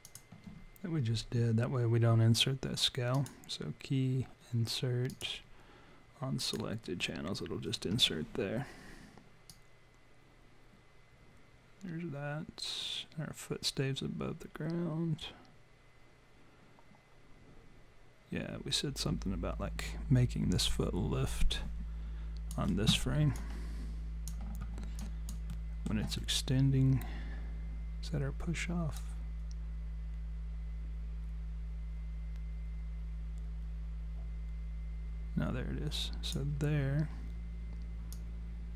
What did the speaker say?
that we just did. That way we don't insert that scale. So key insert on selected channels, it'll just insert there. There's that. Our foot stays above the ground. Yeah, we said something about like making this foot lift on this frame when it's extending. Is that our push off? No, there it is. So there.